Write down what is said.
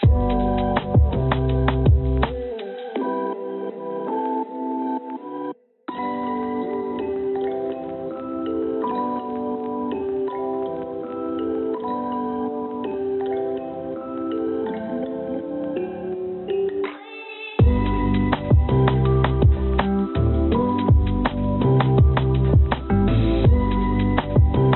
(no speech)